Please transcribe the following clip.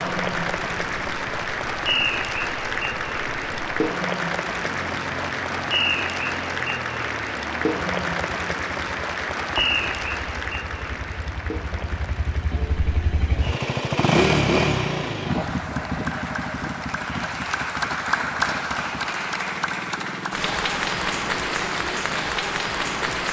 (no speech)